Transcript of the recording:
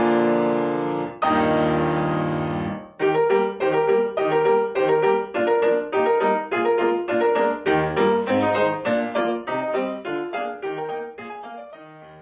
(no speech)